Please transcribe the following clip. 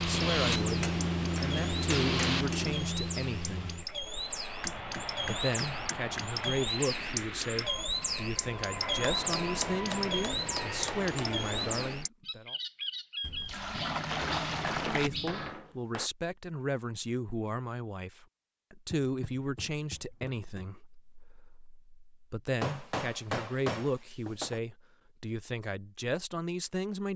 Swear I would. And that, too, if you were changed to anything. But then, catching her grave look, he would say, "Do you think I jest on these things, my dear? I swear to you, my darling, that all faithful will respect and reverence you who are my wife. Too, if you were changed to anything." But then, catching her grave look, he would say, "Do you think I jest on these things, my